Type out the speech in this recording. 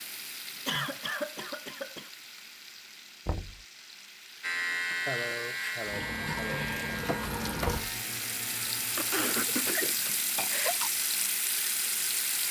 Hello, hello, hello.